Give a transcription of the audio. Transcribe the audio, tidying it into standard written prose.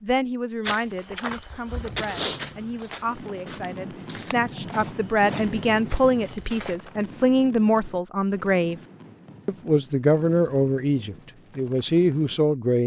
Then he was reminded that he must crumble the bread, and he was awfully excited, snatched up the bread and began pulling it to pieces and flinging the morsels on the grave. Joseph was the governor over Egypt. It was he who sold grain